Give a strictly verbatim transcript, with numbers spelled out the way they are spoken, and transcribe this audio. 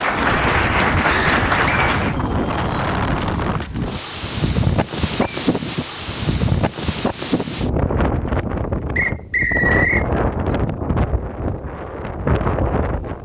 (no speech)